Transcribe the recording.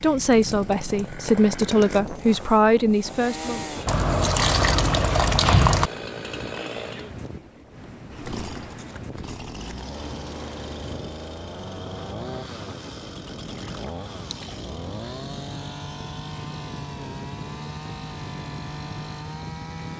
"Don't say so, Bessy," said Mr Tulliver, whose pride in these first months